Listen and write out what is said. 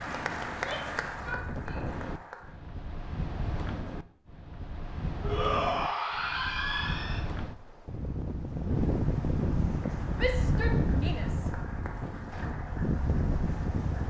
(no speech)